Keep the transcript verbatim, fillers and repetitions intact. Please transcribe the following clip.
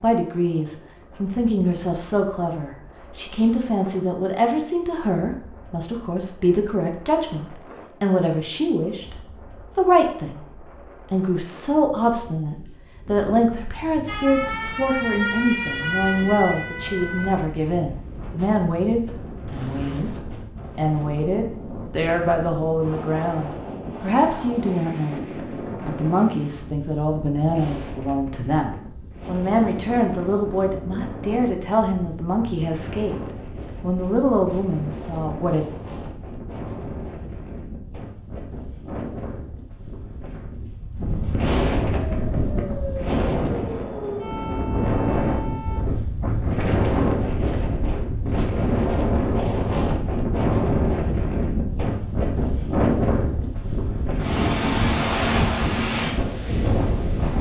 By degrees, from thinking herself so clever, she came to fancy that whatever seemed to her must, of course, be the correct judgment, and whatever she wished, the right thing, and grew so obstinate that at length her parents feared to thwart her in anything, knowing well that she would never give in. The man waited and waited and waited there by the hole in the ground. Perhaps you do not know it, but the monkeys think that all the bananas belong to them. When the man returned, the little boy did not dare to tell him that the monkey had escaped. When the little old woman saw what had